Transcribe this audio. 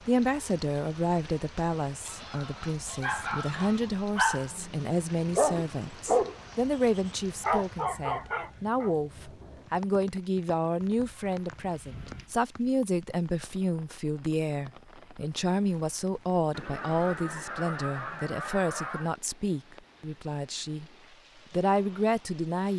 The ambassador arrived at the palace of the princess with 100 horses and as many servants. Then the Raven Chief spoke and said, "Now, Wolf, I'm going to give our new friend a present." Soft music and perfume filled the air, and Charming was so awed by all this splendor that at first he could not speak. Replied she, "That I regret to deny